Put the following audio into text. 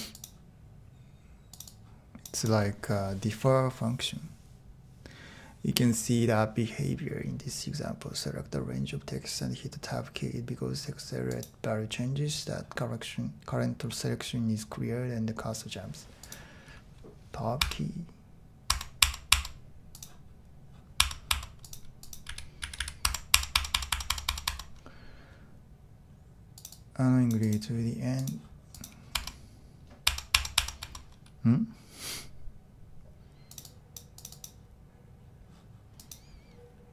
It's like a defer function. You can see that behavior in this example. Select the range of text and hit the tab key. Because text area value changes, that current selection is cleared and the cursor jumps. Tab key. Unknowingly to the end.